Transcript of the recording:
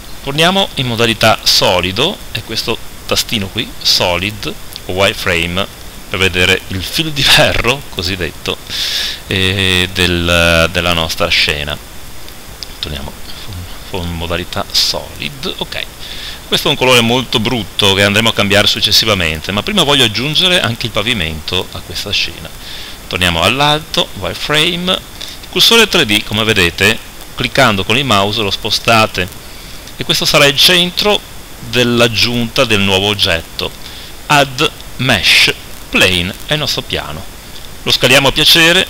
Torniamo in modalità solido, è questo tastino qui, solid o wireframe, per vedere il fil di ferro, cosiddetto, della nostra scena. Torniamo in modalità solid, ok. Questo è un colore molto brutto che andremo a cambiare successivamente, ma prima voglio aggiungere anche il pavimento a questa scena. Torniamo all'alto, wireframe, il cursore 3D, come vedete, cliccando con il mouse lo spostate e questo sarà il centro dell'aggiunta del nuovo oggetto. Add Mesh Plane è il nostro piano. Lo scaliamo a piacere